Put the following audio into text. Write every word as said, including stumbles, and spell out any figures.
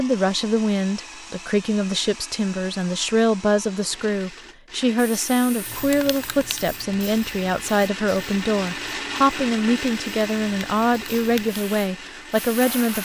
the rush of the wind, the creaking of the ship's timbers, and the shrill buzz of the screw, she heard a sound of queer little footsteps in the entry outside of her open door, hopping and leaping together in an odd, irregular way, like a regiment of